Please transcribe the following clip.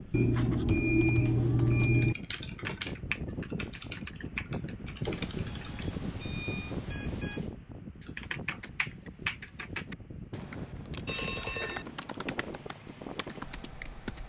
(no speech)